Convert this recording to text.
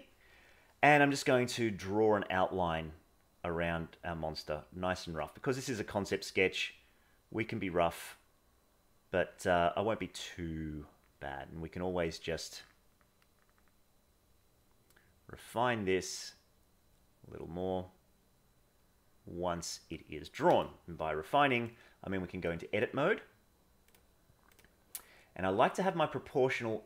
And I'm just going to draw an outline around our monster, nice and rough. Because this is a concept sketch, we can be rough, but I won't be too bad. And we can always just refine this a little more once it is drawn. And by refining, I mean we can go into edit mode. And I like to have my proportional